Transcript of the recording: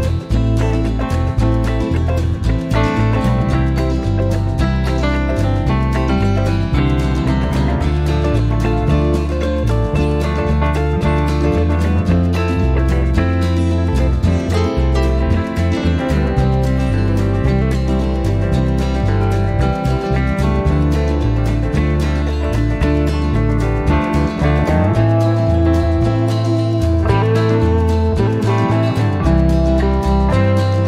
(no speech)